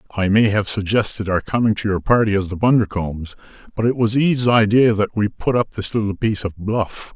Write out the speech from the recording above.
I may have suggested our coming to your party as the Bundercombes, but it was Eve's idea that we put up this little piece of bluff.